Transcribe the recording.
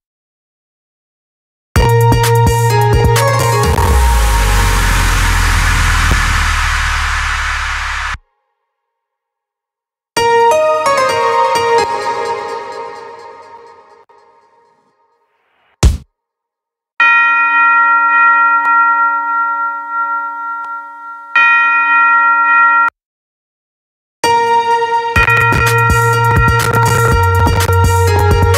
(no speech)